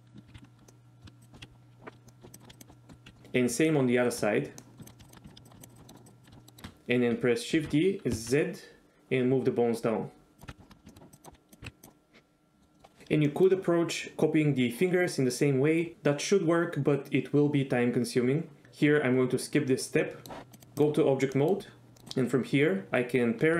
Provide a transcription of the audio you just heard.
and same on the other side. And then press Shift D, Z, and move the bones down. And you could approach copying the fingers in the same way. That should work, but it will be time consuming. Here I'm going to skip this step, go to object mode, and from here I can parent